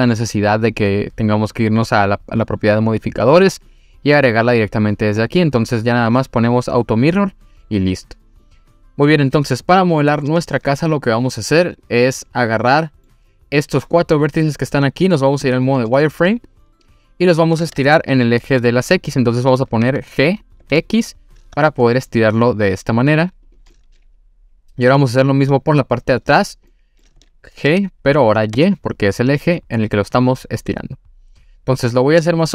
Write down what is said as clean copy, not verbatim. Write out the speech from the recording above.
la necesidad de que tengamos que irnos a la propiedad de modificadores y agregarla directamente desde aquí. Entonces ya nada más ponemos Auto Mirror y listo. Muy bien, entonces para modelar nuestra casa lo que vamos a hacer es agarrar estos 4 vértices que están aquí. Nos vamos a ir al modo de wireframe y los vamos a estirar en el eje de las X. Entonces vamos a poner GX para poder estirarlo de esta manera. Y ahora vamos a hacer lo mismo por la parte de atrás. G, pero ahora Y, porque es el eje en el que lo estamos estirando. Entonces lo voy a hacer más